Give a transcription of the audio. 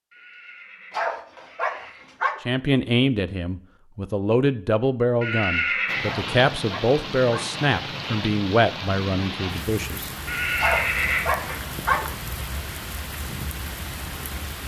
Champion aimed at him with a loaded double-barrel gun, but the caps of both barrels snapped from being wet by running through the bushes.